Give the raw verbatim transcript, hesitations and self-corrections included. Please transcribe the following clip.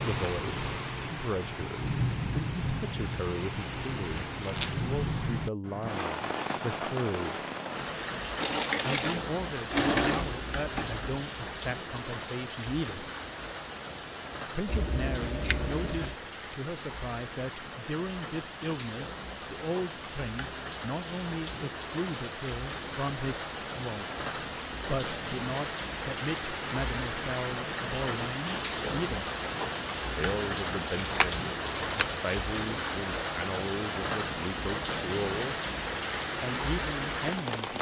The boy treasures, and he touches her with his fingers like Wall Street Alarm, the curves. I've been ordered to announce that I don't accept compensation either. Princess Mary noticed to her surprise that during this illness the old prince not only excluded her from his walk, but did not admit Mademoiselle Bourienne either. Tales of adventure, disguises, and annals of the Blue Coat School. And even Edmund